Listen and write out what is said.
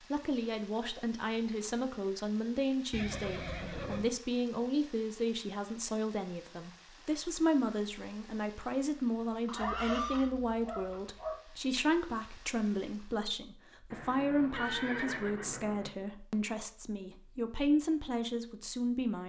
Luckily, I'd washed and ironed her summer clothes on Monday and Tuesday, and this being only Thursday, she hasn't soiled any of them. This was my mother's ring, and I prize it more than I do anything in the wide world. She shrank back, trembling, blushing. The fire and passion of his words scared her. Interests me. Your pains and pleasures would soon be mine.